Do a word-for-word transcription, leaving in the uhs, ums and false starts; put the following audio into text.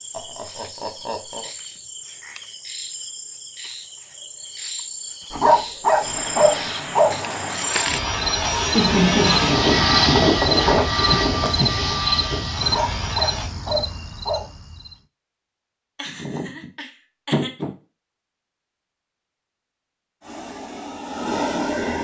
(no speech)